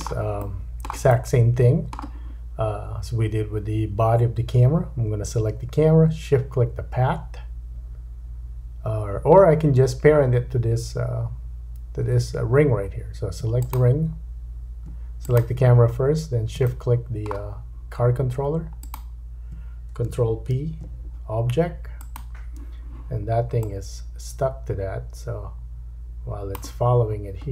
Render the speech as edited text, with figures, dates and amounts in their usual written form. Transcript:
exact same thing as we did with the body of the camera. I'm going to select the camera, shift click the path, or I can just parent it to this ring right here. So select the ring, select the camera first, then shift click the card controller, Control P, object, and that thing is stuck to that. So while it's following it here,